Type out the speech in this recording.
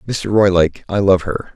Mr. Roy, like, I love her.